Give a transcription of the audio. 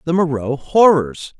The Moreau Horrors.